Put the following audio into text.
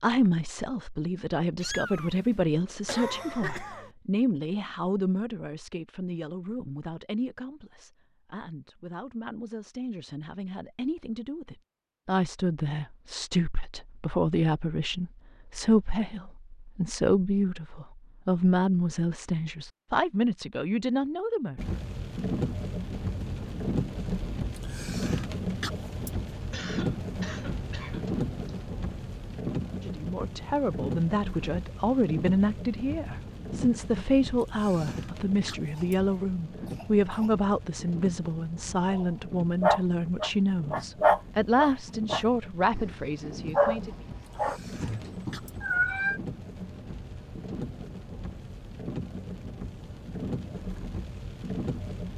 I myself believe that I have discovered what everybody else is searching for, namely how the murderer escaped from the Yellow Room without any accomplice, and without Mademoiselle Stangerson having had anything to do with it. I stood there, stupid, before the apparition, so pale and so beautiful, of Mademoiselle Stangerson. 5 minutes ago, you did not know the murderer. More terrible than that which had already been enacted here. Since the fatal hour of the mystery of the Yellow Room, we have hung about this invisible and silent woman to learn what she knows. At last, in short, rapid phrases, he acquainted me.